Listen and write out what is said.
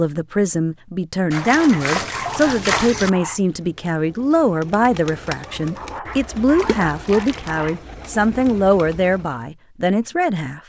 of the prism be turned downward so that the paper may seem to be carried lower by the refraction, its blue half will be carried something lower thereby than its red half.